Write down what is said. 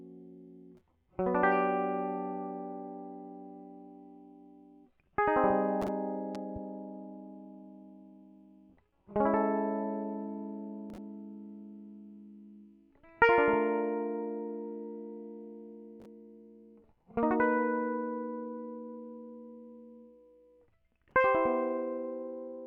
(no speech)